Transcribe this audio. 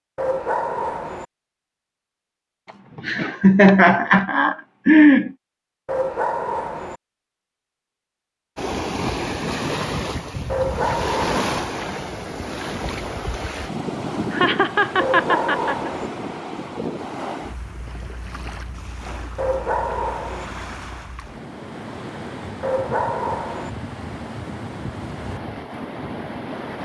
(no speech)